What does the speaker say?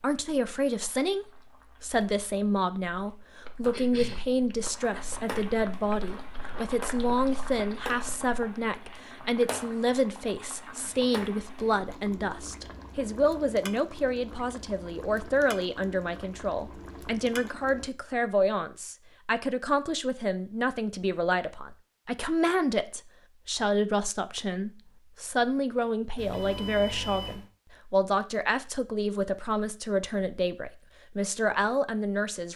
"Aren't they afraid of sinning?" said the same mob now, looking with pained distress at the dead body, with its long, thin, half-severed neck and its livid face stained with blood and dust. His will was at no period positively or thoroughly under my control, and in regard to clairvoyance, I could accomplish with him nothing to be relied upon. "I command it!" shouted Rostopchín, suddenly growing pale like Vereshchágin, while Dr. F took leave with a promise to return at daybreak. Mr. L and the nurses